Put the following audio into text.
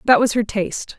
That was her taste.